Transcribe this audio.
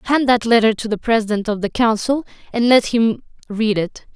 hand that letter to the president of the council and let him read it.